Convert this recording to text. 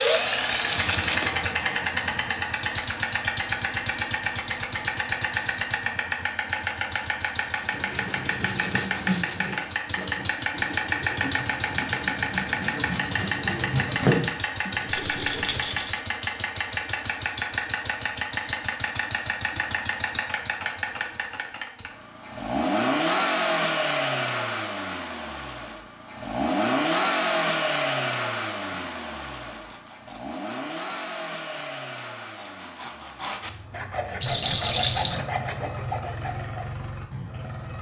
(no speech)